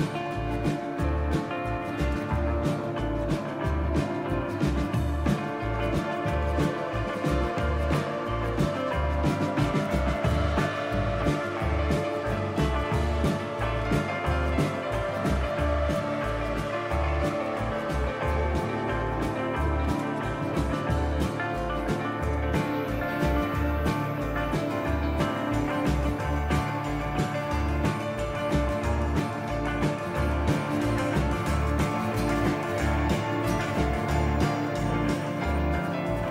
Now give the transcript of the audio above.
(no speech)